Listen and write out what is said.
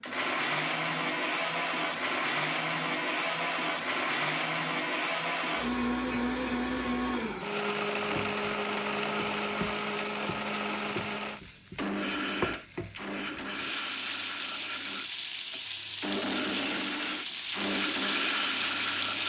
(no speech)